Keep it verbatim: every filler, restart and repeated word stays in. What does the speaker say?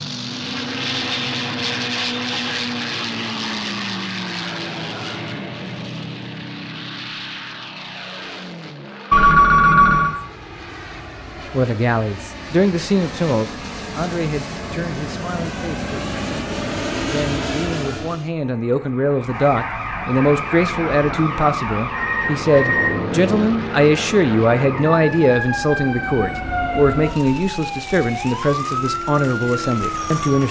Were the galleys. During the scene of tumult, Andre had turned his smiling face toward me. Then, leaning with one hand on the oaken rail of the dock, in the most graceful attitude possible, he said, "Gentlemen, I assure you I had no idea of insulting the court, or of making a useless disturbance in the presence of this honorable assembly."